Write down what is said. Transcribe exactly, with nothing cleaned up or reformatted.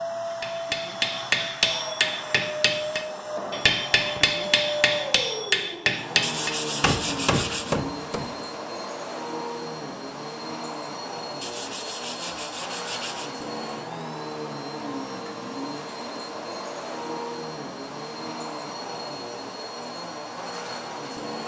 (no speech)